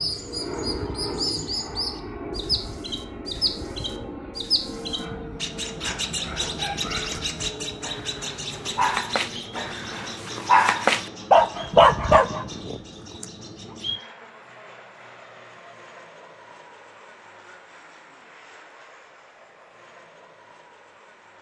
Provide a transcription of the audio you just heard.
(no speech)